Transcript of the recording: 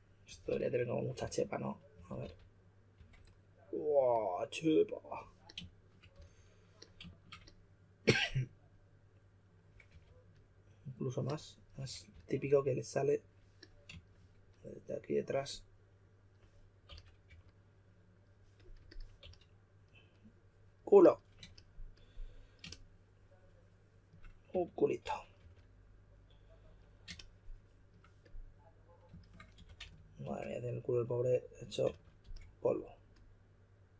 Esto debería tener como mucha chepa, ¿no? A ver. ¡Wow! ¡Chepa! Incluso más. Es típico que le sale de aquí detrás. ¡Culo! Un culito. Madre mía, tiene el culo el pobre hecho polvo.